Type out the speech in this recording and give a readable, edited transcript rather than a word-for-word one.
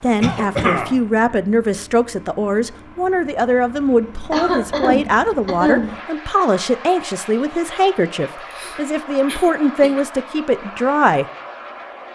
Then, after a few rapid nervous strokes at the oars, one or the other of them would pull his blade out of the water and polish it anxiously with his handkerchief, as if the important thing was to keep it dry.